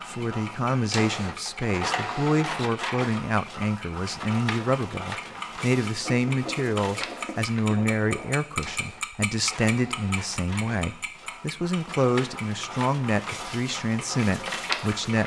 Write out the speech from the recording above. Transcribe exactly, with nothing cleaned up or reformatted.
For the economization of space, the buoy for floating out anchor was an India rubber ball, made of the same materials as an ordinary air cushion, and distended in the same way. This was enclosed in a strong net of three-strand cement, which net